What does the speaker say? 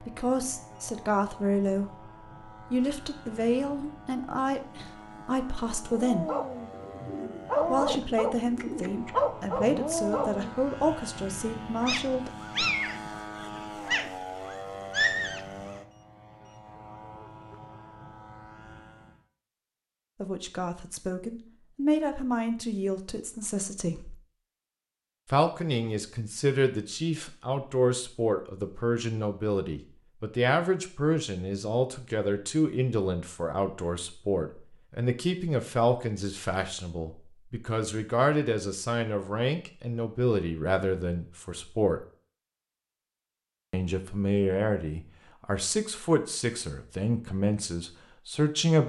"Because," said Garth very low, "you lifted the veil and I passed within." While she played the Handel theme, and played it so that a whole orchestra seemed marshalled, of which Garth had spoken, and made up her mind to yield to its necessity. Falconing is considered the chief outdoor sport of the Persian nobility, but the average Persian is altogether too indolent for outdoor sport, and the keeping of falcons is fashionable, because regarded as a sign of rank and nobility rather than for sport. Range of familiarity, our 6'6" then commences searching about